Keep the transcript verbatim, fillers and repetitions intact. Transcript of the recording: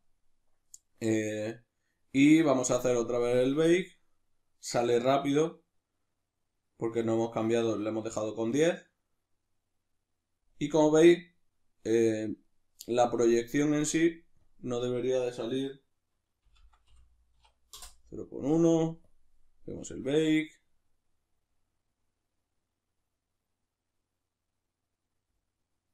Eh, y vamos a hacer otra vez el bake. Sale rápido porque no hemos cambiado, le hemos dejado con diez. Y como veis, eh, la proyección en sí no debería de salir. cero coma uno. Vemos el bake.